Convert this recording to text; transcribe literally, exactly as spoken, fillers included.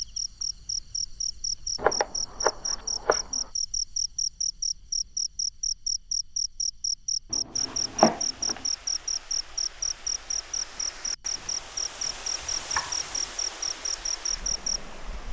(no speech)